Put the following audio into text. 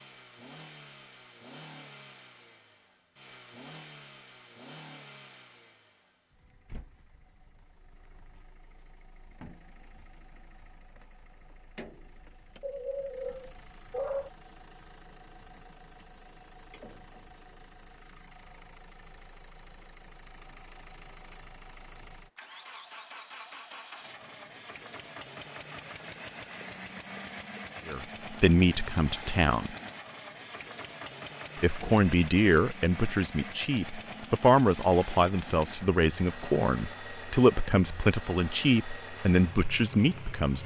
Than me to come to town. If corn be dear and butcher's meat cheap, the farmers all apply themselves to the raising of corn, till it becomes plentiful and cheap, and then butcher's meat becomes